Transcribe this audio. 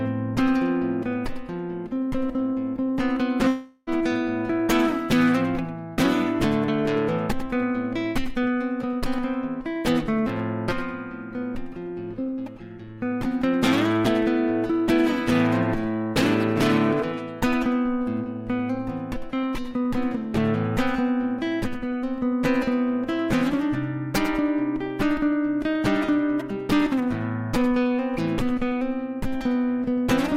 (no speech)